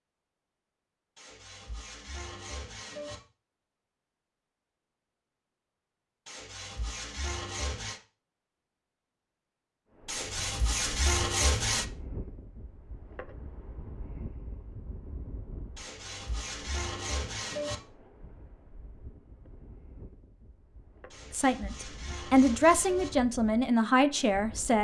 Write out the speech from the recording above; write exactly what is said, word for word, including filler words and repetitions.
Excitement, and addressing the gentleman in the high chair, said,